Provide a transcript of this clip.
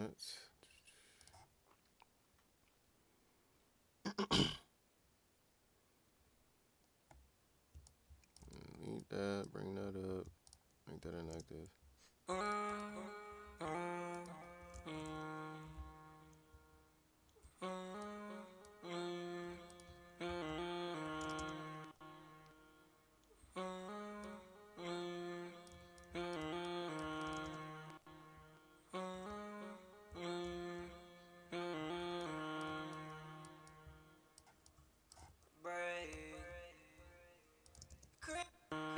Need that, bring that up, make that inactive.